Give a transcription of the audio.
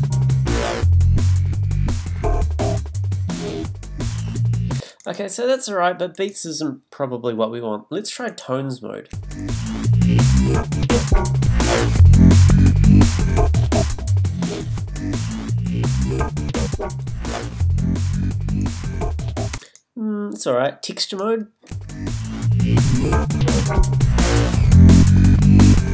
Okay, so that's alright, but beats isn't probably what we want. Let's try tones mode. It's alright. Texture mode.